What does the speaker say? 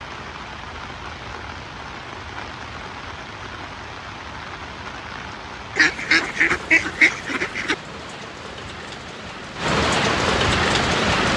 (no speech)